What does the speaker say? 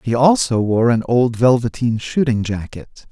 He also wore an old velveteen shooting jacket.